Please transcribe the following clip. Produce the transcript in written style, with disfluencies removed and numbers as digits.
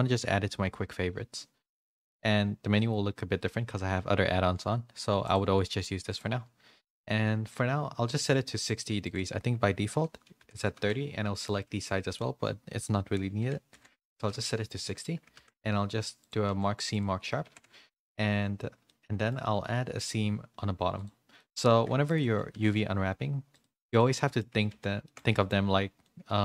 to just add it to my quick favorites. And the menu will look a bit different because I have other add-ons on. So I would always just use this for now. And for now, I'll just set it to 60 degrees. I think by default, it's at 30 and it'll select these sides as well, but it's not really needed. So I'll just set it to 60 and I'll just do a mark seam, mark sharp. And then I'll add a seam on the bottom. So whenever you're UV unwrapping, you always have to think of them like